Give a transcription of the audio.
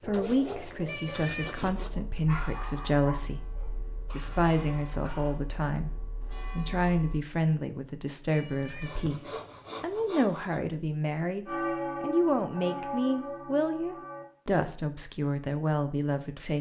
For a week, Christy suffered constant pinpricks of jealousy, despising herself all the time, and trying to be friendly with the disturber of her peace. "I'm in no hurry to be married, and you won't make me, will you?" Dust obscured their well-beloved faces.